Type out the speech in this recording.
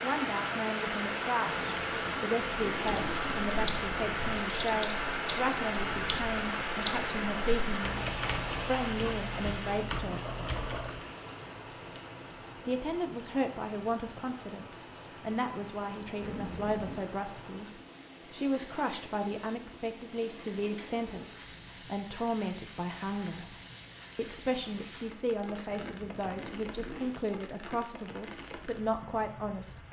One dark man within the starch, the best we take, and the best we take came Michel, rattling with his chain, and catching her feet in them, sprang near and embraced her. The attendant was hurt by her want of confidence, and that was why he treated Maslova so brusquely. She was crushed by the unexpectedly severe sentence and tormented by hunger, the expression which you see on the faces of those who have just concluded a profitable but not quite honest